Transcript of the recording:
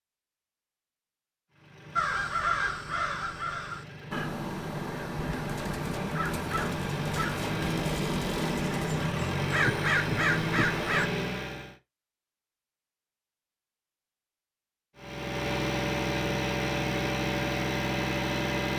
(no speech)